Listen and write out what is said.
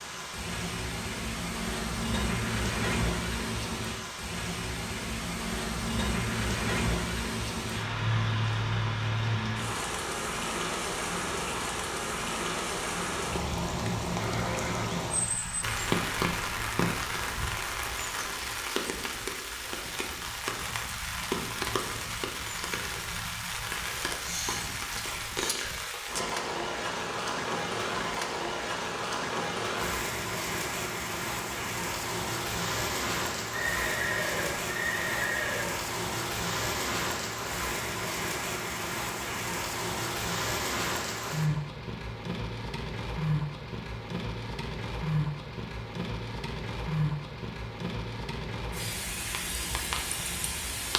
(no speech)